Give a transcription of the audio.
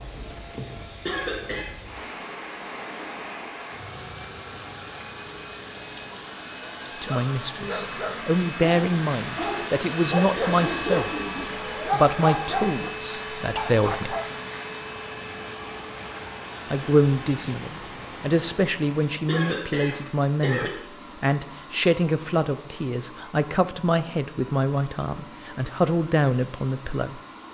To my mistress, only bear in mind that it was not myself, but my tools that failed me. I groaned dismally, and especially when she manipulated my member, and, shedding a flood of tears, I covered my head with my right arm, and huddled down upon the pillow.